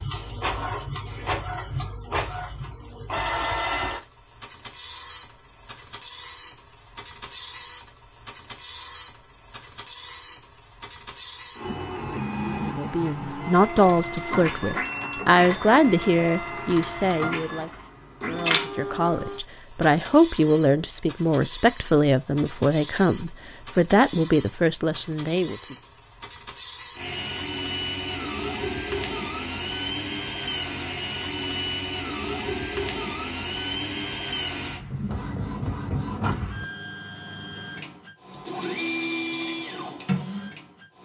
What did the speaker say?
Beings, not dolls to flirt with. I was glad to hear you say you would like girls at your college, but I hope you will learn to speak more respectfully of them before they come, for that will be the first lesson they will teach.